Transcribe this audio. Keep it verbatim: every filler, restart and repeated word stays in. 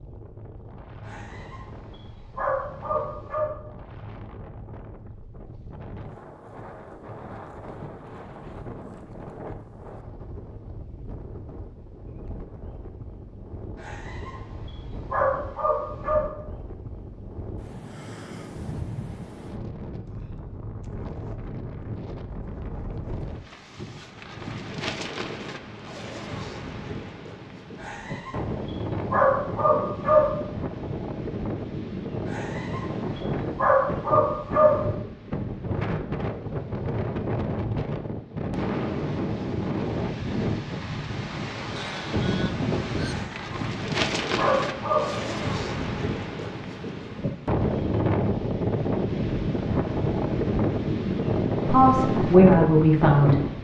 Ask where I will be found.